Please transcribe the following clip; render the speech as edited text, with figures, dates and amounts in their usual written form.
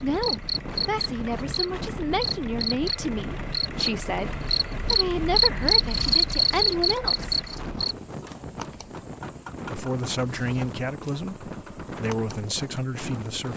"No, Bessy never so much as mentioned your name to me," she said, "but I had never heard that she did to anyone else." Before the subterranean cataclysm, they were within 600 feet of the surface.